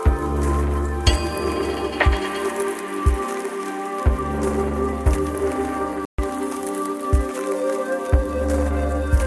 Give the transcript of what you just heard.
(no speech)